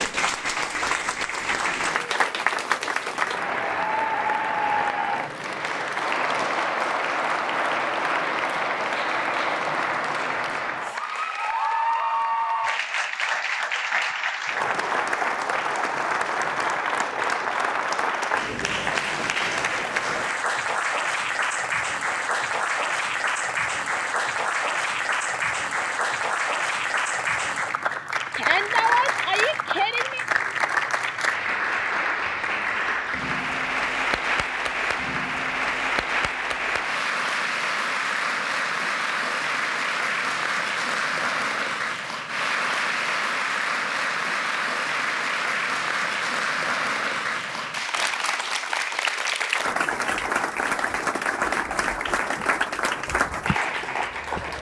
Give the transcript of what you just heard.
(no speech)